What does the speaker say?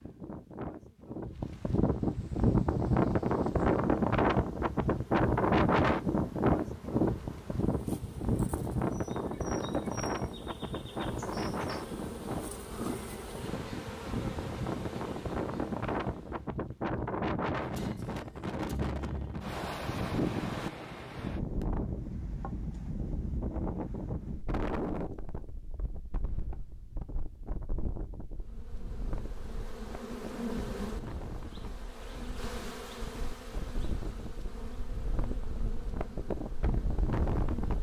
(no speech)